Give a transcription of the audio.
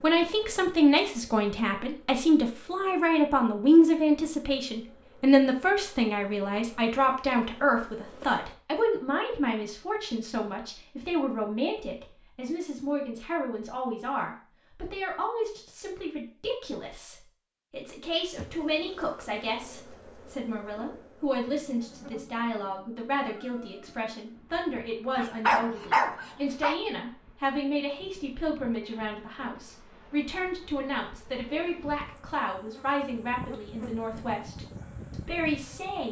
When I think something nice is going to happen, I seem to fly right up on the wings of anticipation. And then the first thing I realize, I drop down to earth with a thud. I wouldn't mind my misfortunes so much if they were romantic, as Mrs. Morgan's heroines always are. But they are always just simply ridiculous. "It's a case of too many cooks, I guess," said Marilla, who had listened to this dialogue with a rather guilty expression. Thunder it was undoubtedly. And Diana, having made a hasty pilgrimage around the house, returned to announce that a very black cloud was rising rapidly in the northwest. "Barry, say,